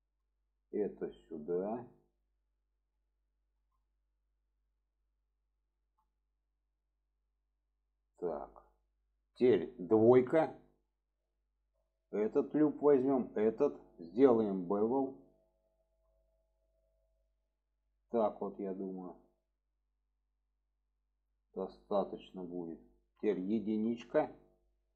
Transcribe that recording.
Это сюда. Так. Теперь двойка. Этот люп возьмем, этот. Сделаем bevel. Так вот, я думаю. Достаточно будет. Теперь единичка.